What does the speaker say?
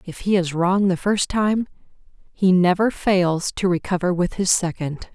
If he is wrong the first time, he never fails to recover with his second.